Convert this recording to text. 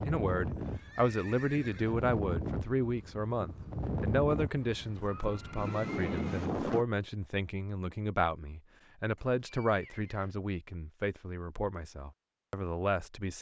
In a word, I was at liberty to do what I would for 3 weeks or a month, and no other conditions were imposed upon my freedom than the before mentioned thinking and looking about me, and a pledge to write 3 times a week and faithfully report myself. Nevertheless, to be